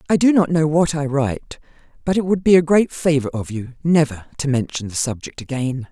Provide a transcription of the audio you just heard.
I do not know what I write, but it would be a great favour of you never to mention the subject again.